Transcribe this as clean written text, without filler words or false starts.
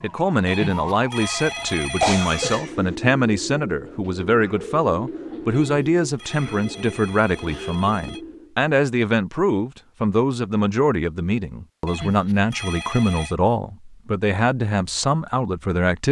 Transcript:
It culminated in a lively set-to between myself and a Tammany senator who was a very good fellow, but whose ideas of temperance differed radically from mine, and as the event proved, from those of the majority of the meeting. Those were not naturally criminals at all, but they had to have some outlet for their activities.